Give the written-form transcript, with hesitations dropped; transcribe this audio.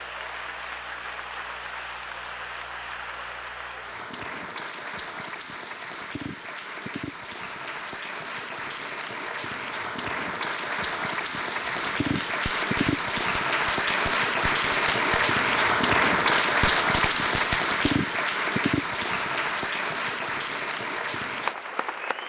(no speech)